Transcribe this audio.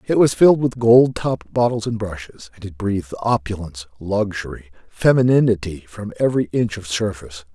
It was filled with gold-topped bottles and brushes, and it breathed opulence, luxury, femininity from every inch of surface.